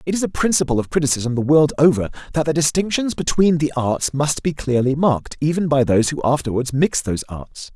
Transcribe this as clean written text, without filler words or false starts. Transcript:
It is a principle of criticism the world over that the distinctions between the arts must be clearly marked, even by those who afterwards mix those arts.